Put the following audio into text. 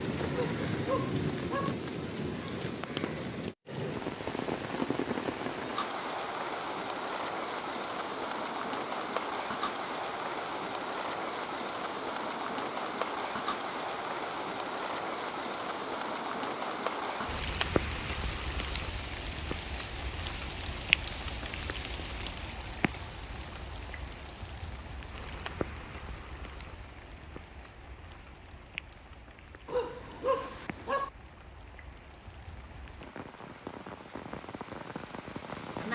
(no speech)